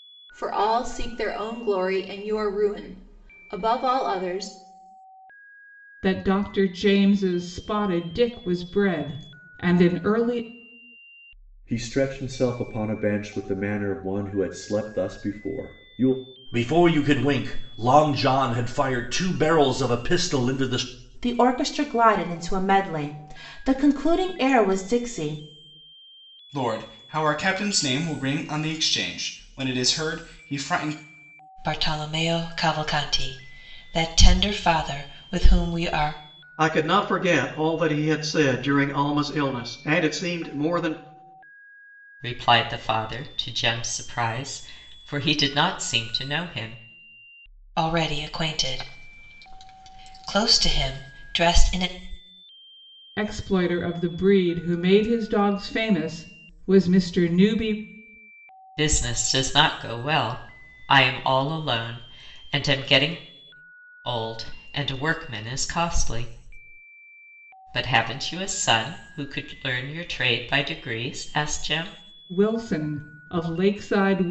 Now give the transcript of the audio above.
For all seek their own glory and your ruin. Above all others, that Dr. James's Spotted Dick was bred, and in early... He stretched himself upon a bench with the manner of one who had slept thus before. Before you could wink, Long John had fired 2 barrels of a pistol into the... The orchestra glided into a medley. The concluding air was Dixie. Lord, how our captain's name will ring on the exchange. When it is heard, he frightened... Bartolomeo Cavalcanti, that tender father with whom we are... I could not forget all that he had said during Alma's illness, and it seemed more than... replied the father, to Jem's surprise, for he did not seem to know him. Already acquainted. Close to him, dressed in an exploiter of the breed who made his dogs famous, was Mr. Newby. Business does not go well. I am all alone, and am getting old, and a workman is costly. But haven't you a son who could learn your trade by degrees? Asked Jem. Wilson of Lakeside